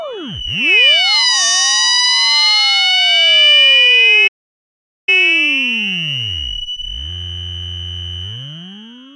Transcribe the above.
(no speech)